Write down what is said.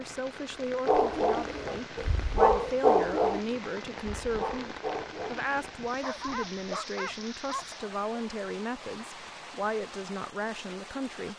selfishly or patriotically, by the failure of a neighbor to conserve food, have asked why the Food Administration trusts to voluntary methods, why it does not ration the country.